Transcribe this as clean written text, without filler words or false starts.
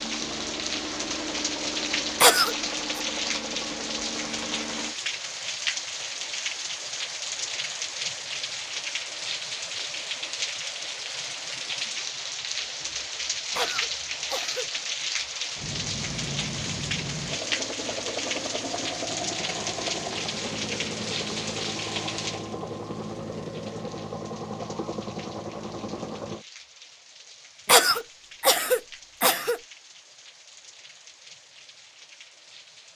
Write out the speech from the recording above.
(no speech)